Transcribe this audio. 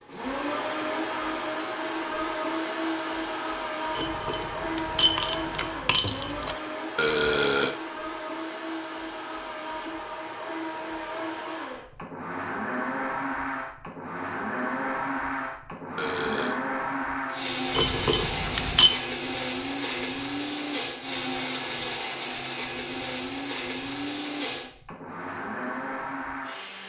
(no speech)